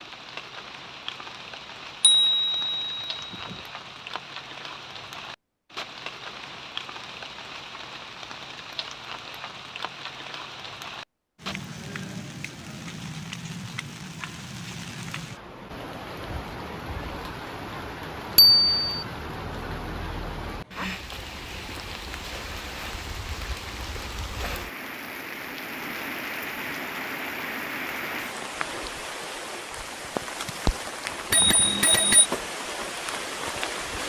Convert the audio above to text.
(no speech)